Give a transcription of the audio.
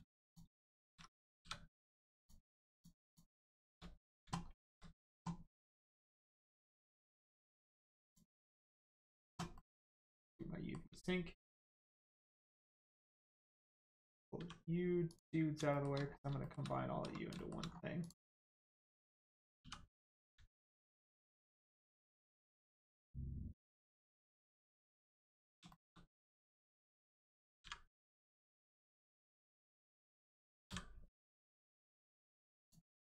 My UV sync. Pull you dudes out of the way because I'm going to combine all of you into one thing.